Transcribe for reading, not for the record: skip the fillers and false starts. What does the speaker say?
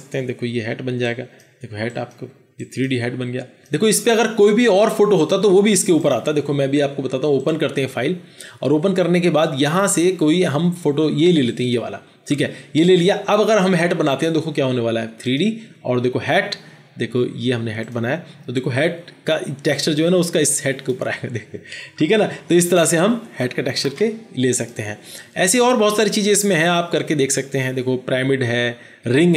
सकते हैं। देखो ये हेड बन जाएगा, देखो हेड आपको ये 3D हेड बन गया। देखो इस पर अगर कोई भी और फोटो होता तो वो भी इसके ऊपर आता। देखो मैं भी आपको बताता हूँ, ओपन करते हैं फाइल, और ओपन करने के बाद यहाँ से कोई हम फोटो ये ले लेते हैं, ये वाला, ठीक है, ये ले लिया। अब अगर हम हेड बनाते हैं, देखो क्या होने वाला है 3D, और देखो हेड, देखो ये हमने हेड बनाया, तो देखो हेड का टेक्सचर जो है ना उसका इस हेड के ऊपर आएगा, देखो, ठीक है ना। तो इस तरह से हम हेड का टेक्सचर के ले सकते हैं। ऐसी और बहुत सारी चीज़ें इसमें हैं, आप करके देख सकते हैं। देखो पिरामिड है, रिंग